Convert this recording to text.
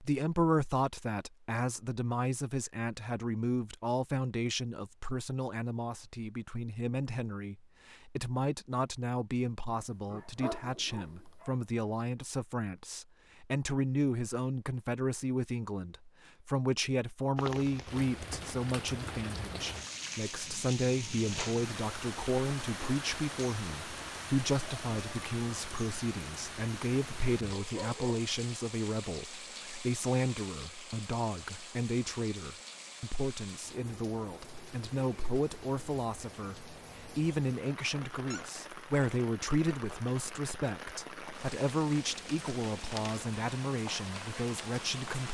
The Emperor thought that, as the demise of his aunt had removed all foundation of personal animosity between him and Henry, it might not now be impossible to detach him from the alliance of France, and to renew his own confederacy with England, from which he had formerly reaped so much advantage. Next Sunday he employed Dr. Corin to preach before him, who justified the king's proceedings, and gave Peyto the appellations of a rebel, a slanderer, a dog, and a traitor, importance in the world, and no poet or philosopher, even in ancient Greece, where they were treated with most respect, had ever reached equal applause and admiration with those wretched